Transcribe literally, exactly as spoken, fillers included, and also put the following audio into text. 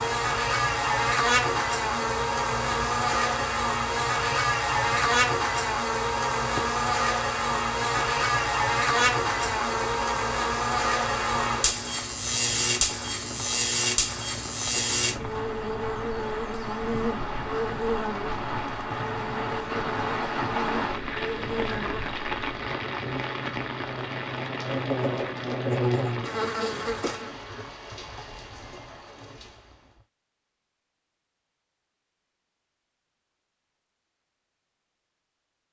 (no speech)